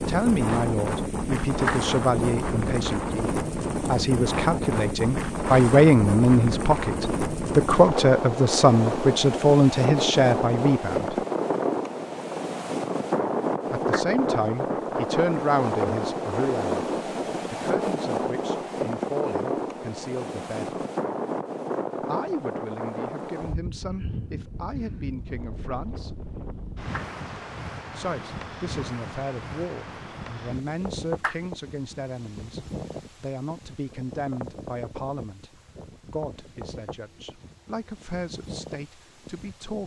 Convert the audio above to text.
"Tell me, my lord," repeated the Chevalier impatiently, as he was calculating, by weighing them in his pocket, the quota of the sum which had fallen to his share by rebound. At the same time, he turned round in his ruelle, the curtains of which, in falling, concealed the bed. "I would willingly have given him some if I had been King of France. Besides, this is an affair of war, and when men serve kings against their enemies, they are not to be condemned by a parliament. God is their judge. Like affairs of state, to be talked